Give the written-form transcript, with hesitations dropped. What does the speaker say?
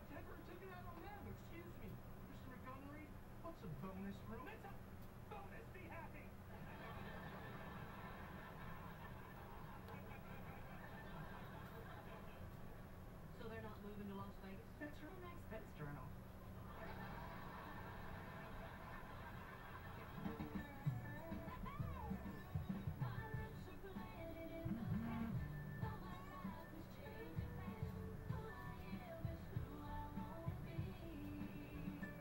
Temper took it out on them. Excuse me, Mr. Montgomery. What's a bonus room? It's a bonus. Be happy. So they're not moving to Las Vegas? That's real nice. That's journal.